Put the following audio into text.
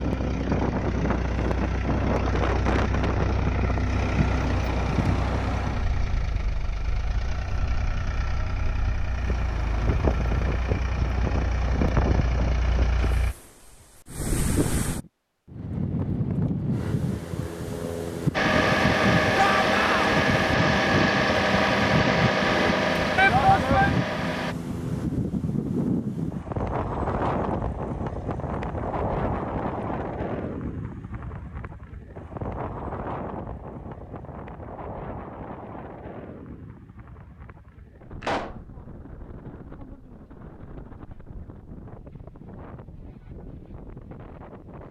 (no speech)